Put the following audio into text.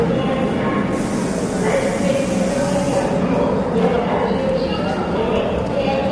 (no speech)